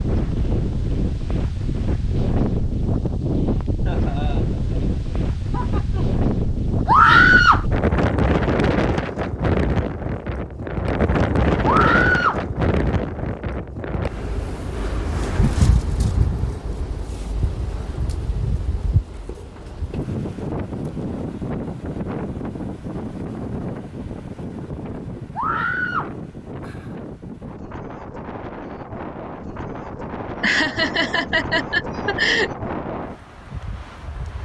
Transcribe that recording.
(no speech)